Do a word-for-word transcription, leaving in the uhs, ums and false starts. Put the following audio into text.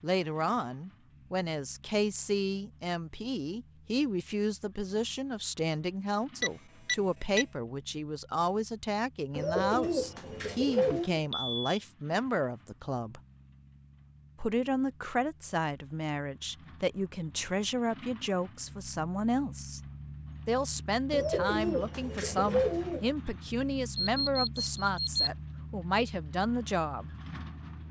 Later on, when as K C M P he refused the position of standing counsel to a paper which he was always attacking in the House, he became a life member of the club. Put it on the credit side of marriage that you can treasure up your jokes for someone else. They'll spend their time looking for some impecunious member of the smart set who might have done the job.